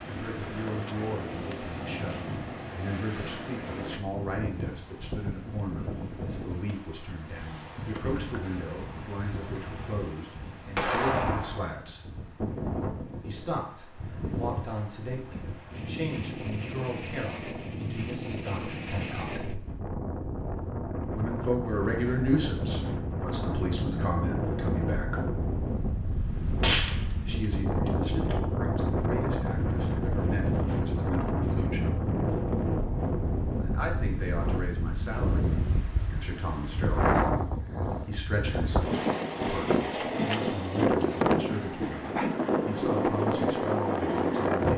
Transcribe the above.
and ripped a bureau drawer to open and shut it, and then heard the squeak of a small writing desk that stood in a corner as the leaf was turned down. He approached the window, the blinds of which were closed, and peered through the slats. He stopped and walked on sedately, changed from the girl Kara into Mrs. Dr. Petticock. "Womenfolk are a regular nuisance," was the policeman's comment on coming back. "She is either innocent or perhaps the greatest actress I've ever met," was his mental conclusion. "I think they ought to raise my salary," answered Tom Australia. He stretched himself, used in the winter as a conservatory. He saw Thomas Australia with the examination